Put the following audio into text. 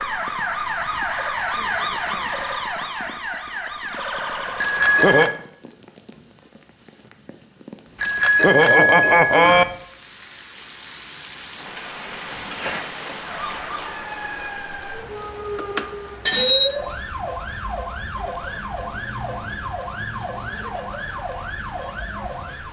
(no speech)